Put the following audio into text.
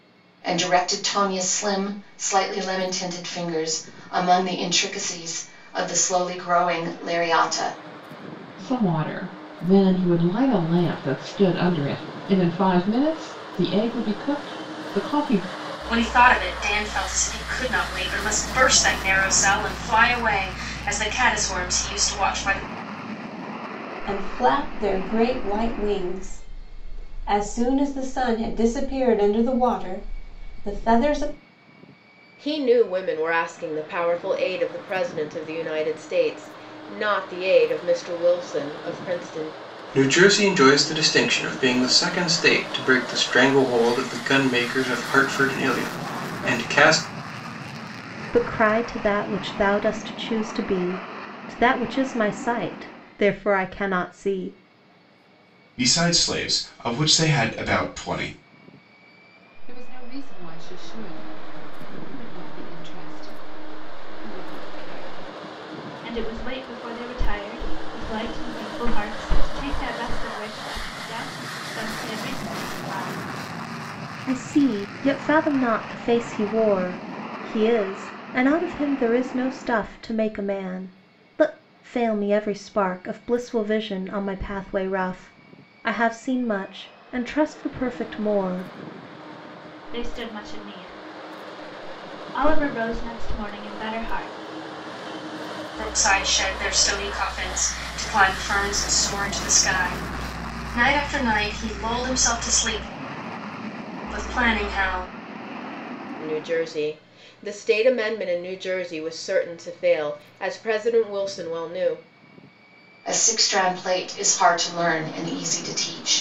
and directed Tanya's slim, slightly lemon-tinted fingers among the intricacies of the slowly growing lariata. Some water. Then he would light a lamp that stood under it, and in 5 minutes, the egg would be cooked, the coffee. When he thought of it, Dan felt as if he could not wait, but must burst that narrow cell and fly away, as the caddisworms he used to watch by the... and flap their great white wings. As soon as the sun had disappeared under the water, the feathers of... He knew women were asking the powerful aid of the President of the United States, not the aid of Mr. Wilson of Princeton. New Jersey enjoys the distinction of being the second state to break the stranglehold of the gun makers of Hartford and Ilion, and to cast... But cry to that which thou dost choose to be, to that which is my sight, therefore I cannot see. Besides slaves, of which they had about 20. There was no reason why she should. He would not be interested. He would not care. And it was late before they retired, with light and thankful hearts, to take that rest of which, doubtless, some had recently survived. I see, yet fathom not the face he wore. He is, and out of him there is no stuff to make a man. Let fail me every spark of blissful vision on my pathway rough. I have seen much, and trust the perfect more. They stood much in need. Oliver rose next morning in better heart. Brookside shed their stony coffins to climb the ferns and soar into the sky. Night after night he lulled himself to sleep, with planning how. New Jersey. The state amendment in New Jersey was certain to fail, as President Wilson well knew. A 6-strand plait is hard to learn and easy to teach.